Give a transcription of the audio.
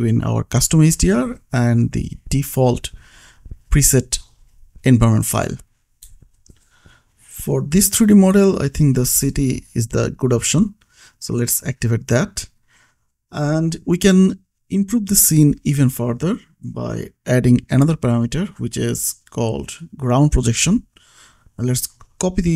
between our custom HDR and the default preset environment file. For this 3D model, I think the city is the good option. So let's activate that. And we can improve the scene even further by adding another parameter, which is called ground projection. And let's copy the